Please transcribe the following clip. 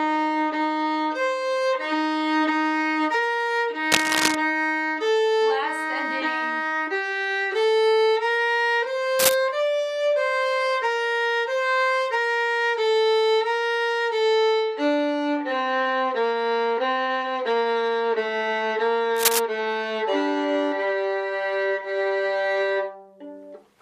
(no speech)